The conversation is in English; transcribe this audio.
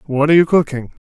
What are you cooking?